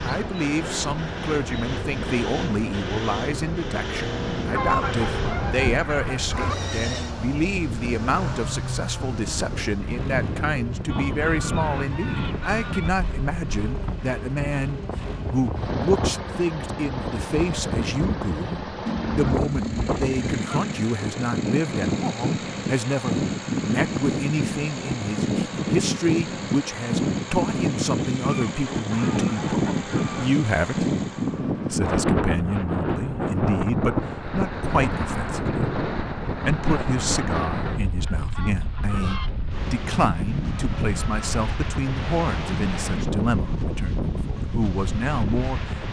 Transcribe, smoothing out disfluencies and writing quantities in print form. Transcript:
I believe some clergymen think the only evil lies in detection. I doubt if they ever escaped, and believe the amount of successful deception in that kind to be very small indeed. I cannot imagine that a man who looks things in the face as you do, the moment they confront you, has not lived at all, has never met with anything in his history which has taught him something other people need to be taught. "You haven't," said his companion rudely, indeed, but not quite offensively, and put his cigar in his mouth again. "I decline to place myself between the horns of any such dilemma," returned Wingfold, who was now more